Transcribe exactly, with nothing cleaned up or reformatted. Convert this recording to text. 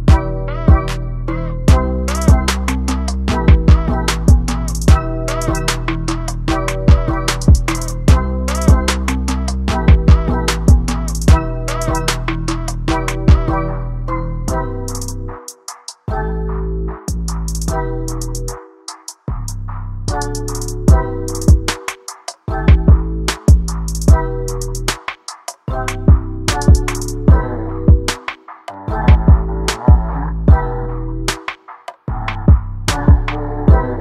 (no speech)